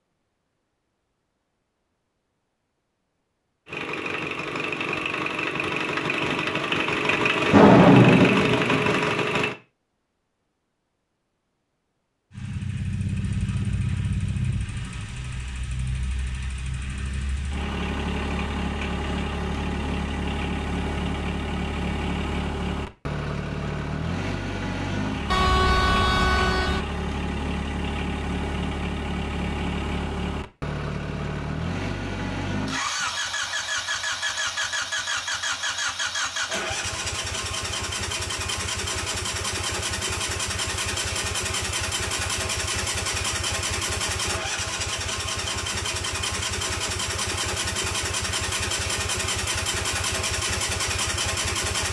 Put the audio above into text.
(no speech)